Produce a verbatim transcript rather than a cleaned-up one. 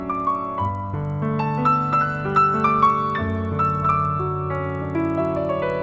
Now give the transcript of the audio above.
(no speech)